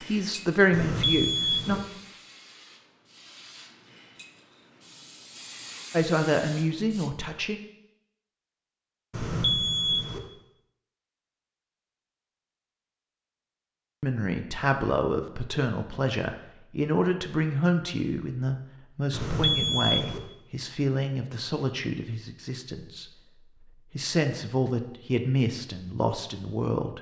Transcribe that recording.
He's the very man for you. Not always either amusing or touching. Tableau of paternal pleasure in order to bring home to you in the most poignant way his feeling of the solitude of his existence, his sense of all that he had missed and lost in the world.